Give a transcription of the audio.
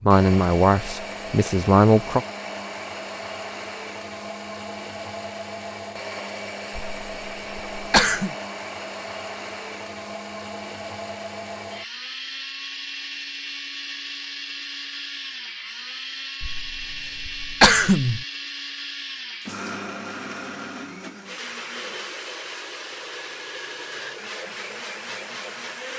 Mine and my wife's, Mrs. Lionel Croft.